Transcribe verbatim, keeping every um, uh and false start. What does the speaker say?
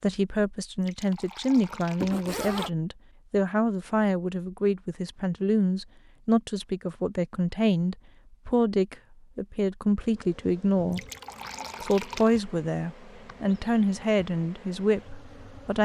That he purposed an attempt at chimney climbing was evident, though how the fire would have agreed with his pantaloons, not to speak of what they contained, poor Dick appeared completely to ignore. Thought boys were there, and turn his head and his whip,